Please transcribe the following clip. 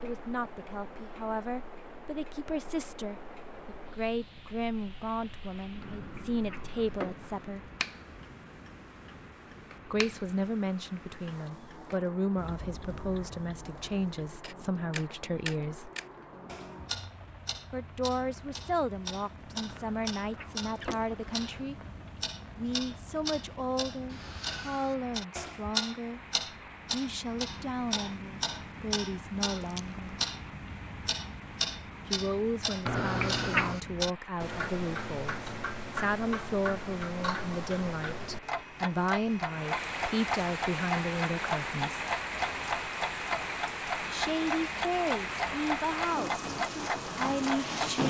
It was not the Kelpie, however, but the keeper's sister, the great, grim, gaunt woman I had seen at the table at supper. Grace was never mentioned between them, but a rumor of his proposed domestic changes somehow reached her ears. Her doors were seldom locked on summer nights in that part of the country. We, so much older, taller, and stronger, we shall look down on the birdies no longer. She rose when the stars began to walk out of the roof holes, sat on the floor of her room in the dim light, and by peeped out behind the window curtains. Shady fairies leave a house. I leave too.